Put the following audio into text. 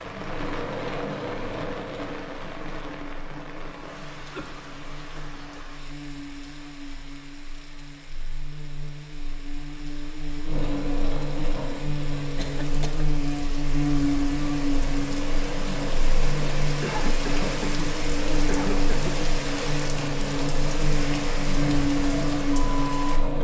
(no speech)